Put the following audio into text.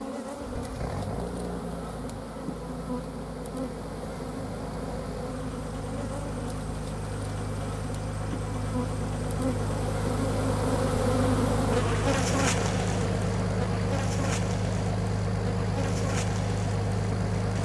(no speech)